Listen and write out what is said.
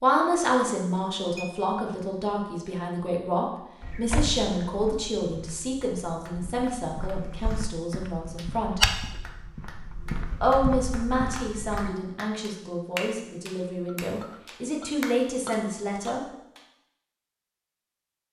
While Miss Allison marshalled her flock of little darkies behind the great rock, Mrs. Sherman called the children to seat themselves in a semicircle on the camp stools and rugs in front. "Oh, Miss Mattie," sounded an anxious little voice at the delivery window. "Is it too late to send this letter?"